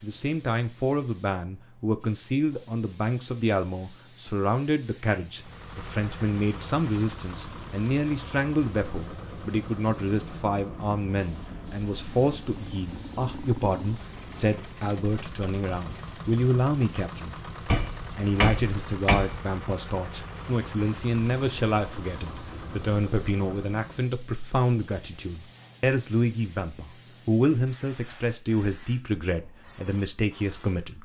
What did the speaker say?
At the same time, four of the band, who were concealed on the banks of the Almo, surrounded the carriage. The Frenchman made some resistance, and nearly strangled Beppo; but he could not resist 5 armed men, and was forced to yield. "Your pardon," said Albert, turning round. "Will you allow me, captain?" And he lighted his cigar at Vampa's torch. "No, Excellency, and never shall I forget it," returned Peppino, with an accent of profound gratitude. "There is Luigi Vampa, who will himself express to you his deep regret at the mistake he has committed."